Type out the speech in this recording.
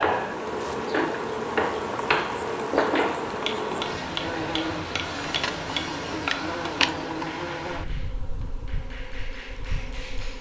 (no speech)